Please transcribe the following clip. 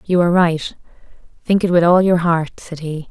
"You are right. Think it with all your heart," said he.